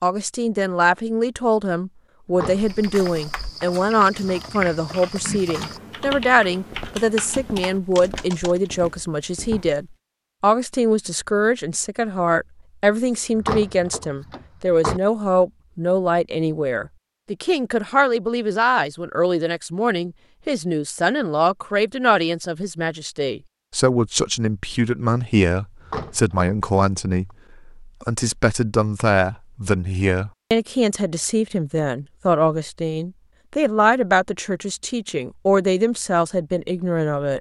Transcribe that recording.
Augustine then laughingly told him what they had been doing, and went on to make fun of the whole proceeding, never doubting but that the sick man would enjoy the joke as much as he did. Augustine was discouraged and sick at heart. Everything seemed to be against him. There was no hope, no light anywhere. The king could hardly believe his eyes when early the next morning his new son-in-law craved an audience of his majesty. "So would such an impudent man hear," said my uncle Antony, "and 'tis better done there than here." The Manichaeans had deceived him then, thought Augustine. They had lied about the church's teaching, or they themselves had been ignorant of it.